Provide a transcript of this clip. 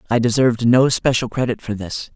I deserved no special credit for this.